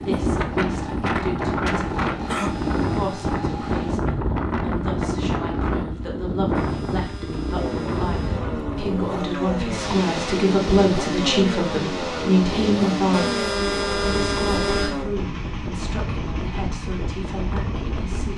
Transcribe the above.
this at least I can do to gratify you, force you to please me, and thus shall I prove that the love you left me but for life. The king ordered one of his squires to give a blow to the chief of them, named Hayman Thorne, and the squire took a broom and struck him on the head so that he fell back in his seat.